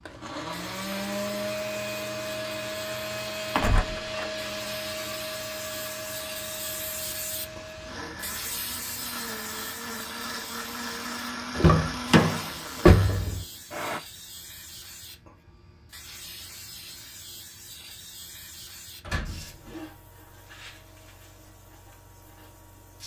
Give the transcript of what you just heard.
(no speech)